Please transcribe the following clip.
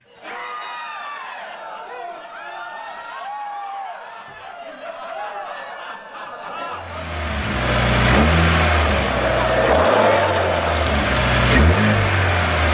(no speech)